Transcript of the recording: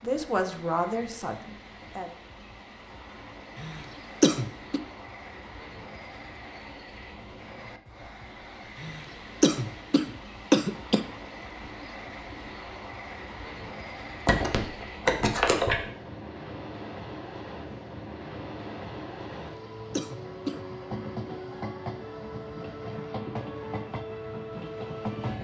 This was rather sudden. And